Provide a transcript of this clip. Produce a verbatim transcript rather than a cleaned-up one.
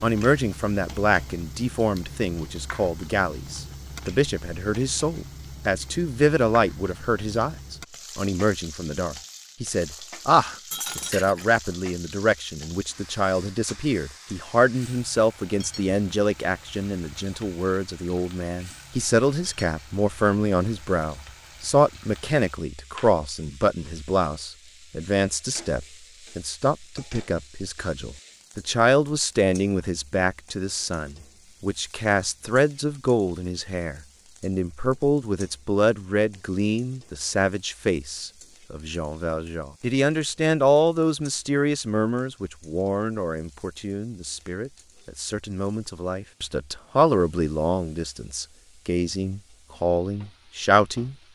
on emerging from that black and deformed thing which is called the galleys. The bishop had hurt his soul, as too vivid a light would have hurt his eyes. On emerging from the dark, he said, "Ah!" and set out rapidly in the direction in which the child had disappeared. He hardened himself against the angelic action and the gentle words of the old man. He settled his cap more firmly on his brow, sought mechanically to cross and button his blouse, advanced a step, and stopped to pick up his cudgel. The child was standing with his back to the sun, which cast threads of gold in his hair, and empurpled with its blood-red gleam the savage face of Jean Valjean. Did he understand all those mysterious murmurs which warned or importuned the spirit at certain moments of life? Just a tolerably long distance, gazing, calling, shouting,